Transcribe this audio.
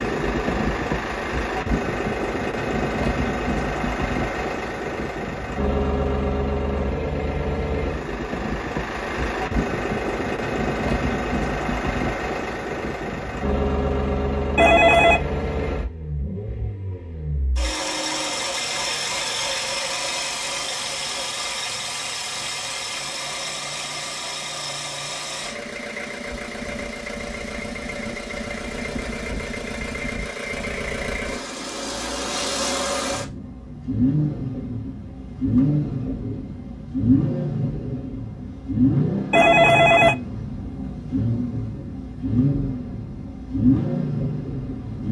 (no speech)